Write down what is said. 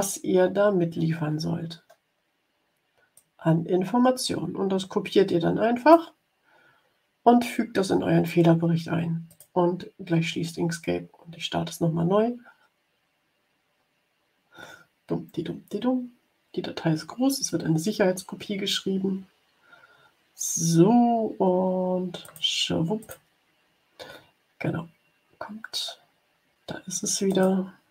was ihr da mitliefern sollt an Informationen. Und das kopiert ihr dann einfach und fügt das in euren Fehlerbericht ein. Und gleich schließt Inkscape und ich starte es nochmal neu. Die Datei ist groß, es wird eine Sicherheitskopie geschrieben. So, und schwupp. Genau, kommt. Da ist es wieder.